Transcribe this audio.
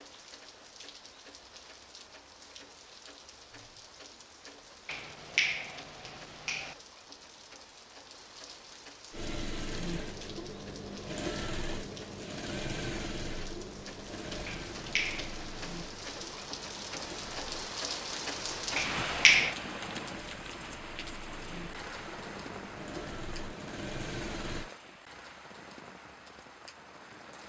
(no speech)